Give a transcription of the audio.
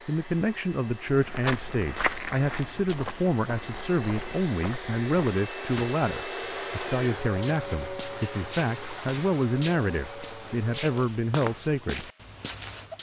In the connection of the church and state, I have considered the former as subservient only and relative to the latter, a salutary maxim, if in fact, as well as in narrative, it had ever been held sacred.